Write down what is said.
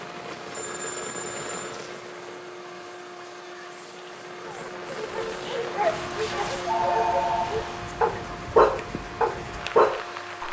(no speech)